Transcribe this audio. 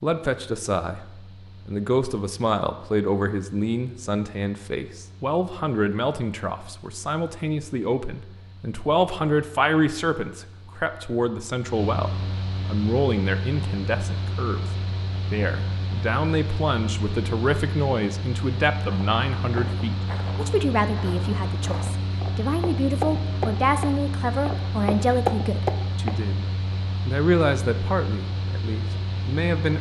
Blood fetched a sigh, and the ghost of a smile played over his lean, sun-tanned face. 1,200 melting troughs were simultaneously opened, and 1,200 fiery serpents crept toward the central well, unrolling their incandescent curves. There, down they plunged with a terrific noise into a depth of 900 feet. Which would you rather be if you had the choice? Divinely beautiful, or dazzlingly clever, or angelically good? You did. And I realized that partly, at least, you may have been